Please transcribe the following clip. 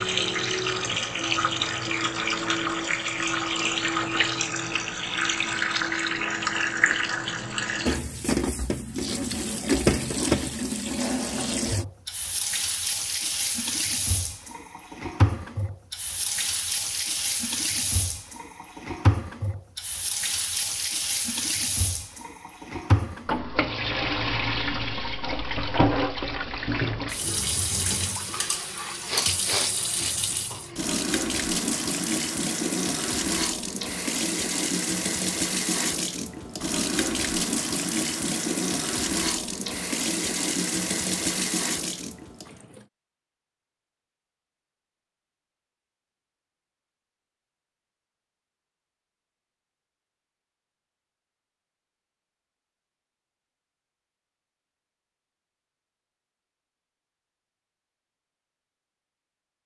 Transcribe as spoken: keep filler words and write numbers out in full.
(no speech)